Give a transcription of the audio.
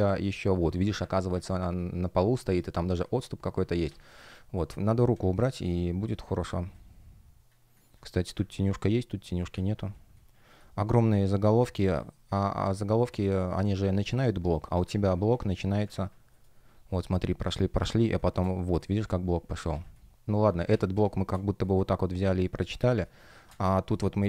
еще вот, видишь, оказывается, она на полу стоит, и там даже отступ какой-то есть. Вот, надо руку убрать, и будет хорошо. Кстати, тут тенюшка есть, тут тенюшки нету. Огромные заголовки, заголовки, они же начинают блок, а у тебя блок начинается... Вот, смотри, прошли, а потом, вот, видишь, как блок пошел. Ну ладно, этот блок мы как будто бы вот так вот взяли и прочитали, а тут вот мы